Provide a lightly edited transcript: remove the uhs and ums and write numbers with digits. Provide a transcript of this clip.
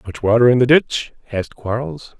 Much water in the ditch?" asked Quarles.